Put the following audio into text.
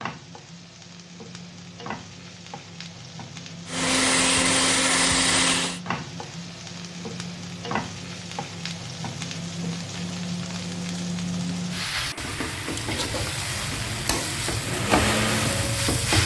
(no speech)